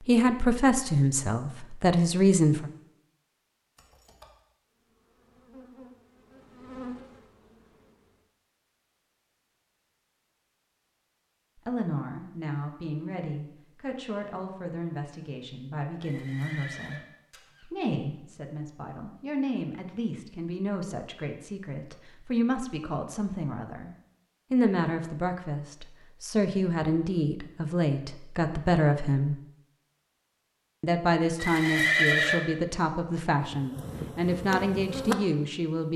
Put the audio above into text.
He had professed to himself that his reason for Eleanor, now being ready, cut short all further investigation by beginning the rehearsal. "Nay," said Miss Bydel, "your name, at least, can be no such great secret, for you must be called something or other." In the matter of the breakfast, Sir Hugh had indeed, of late, got the better of him. "That by this time next year she'll be the top of the fashion, and if not engaged to you, she will be